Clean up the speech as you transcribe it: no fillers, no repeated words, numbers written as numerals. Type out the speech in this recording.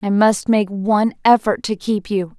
I must make one effort to keep you.